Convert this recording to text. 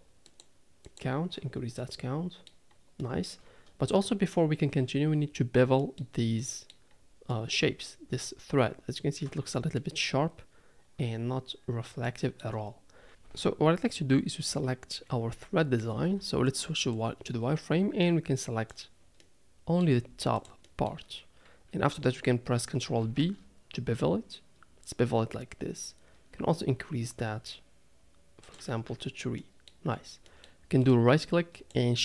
count, increase that count. Nice. But also before we can continue, we need to bevel these shapes, this thread. As you can see, it looks a little bit sharp and not reflective at all. So what I'd like to do is to select our thread design. So let's switch to the wireframe, and we can select only the top part. And after that, we can press Ctrl B to bevel it. Let's bevel it like this. You can also increase that, for example, to 3. Nice. You can do right click and